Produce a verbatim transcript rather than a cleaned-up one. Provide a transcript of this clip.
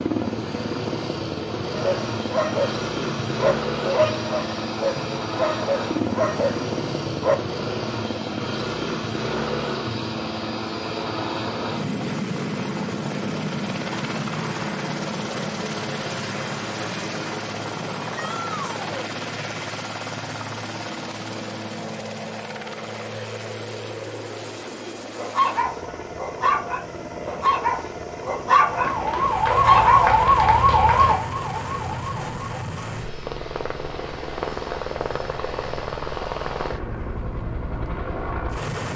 (no speech)